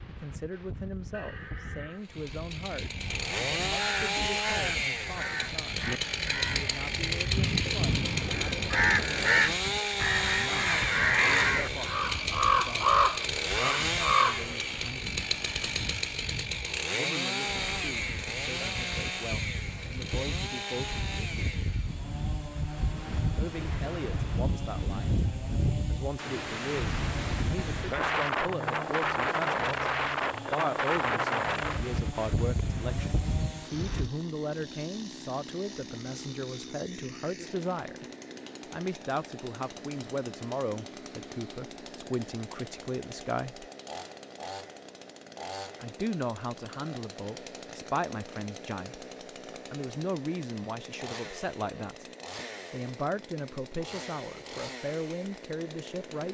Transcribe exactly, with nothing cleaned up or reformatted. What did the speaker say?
he considered within himself, saying to his own heart that much could be said of his father's son, and that he would not be worthy of his life, not in an instant. "Now, dear father," said he, "tell me when will you come to me?" "Give me a little food," said Uncle Bakewell, "and the boy will be waiting for me." Irving Elliot wants that line, has wanted it for years, and he was such a strong puller for quartz and transport, far over himself in his years of hard work and selection. He to whom the letter came saw to it that the messenger was fed to Heart's desire. "I misdoubt it will have Queen's weather tomorrow," said Cooper, squinting critically at the sky. "I do know how to handle a boat, despite my friend's jibe, and there was no reason why she should have upset like that." They embarked in a propitious hour, for a fair wind carried the ship right